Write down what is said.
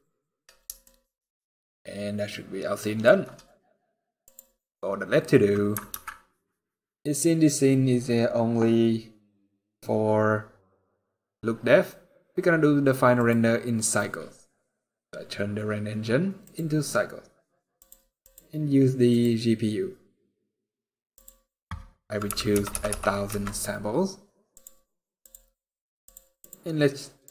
And that should be our scene done. All that's left to do is in this scene is only for look depth. We're gonna do the final render in cycles. So I turn the render engine into cycles and use the GPU. I will choose 1000 samples, and let's